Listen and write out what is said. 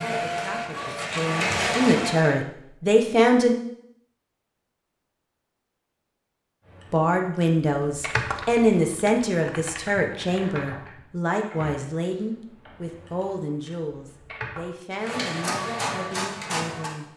In the turret, they found barred windows, and in the center of this turret chamber, likewise laden with gold and jewels, they found another heavy cavern.